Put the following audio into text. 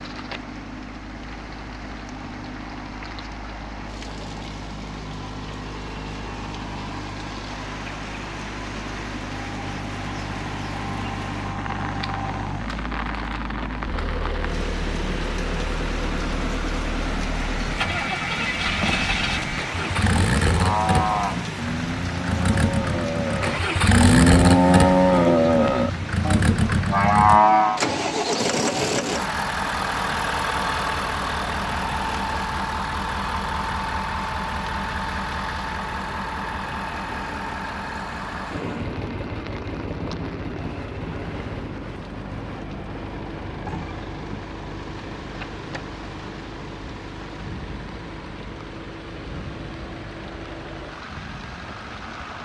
(no speech)